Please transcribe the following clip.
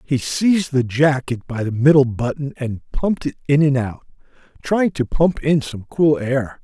He seized the jacket by the middle button and pumped it in and out, trying to pump in some cool air.